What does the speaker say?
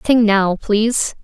Think now, please.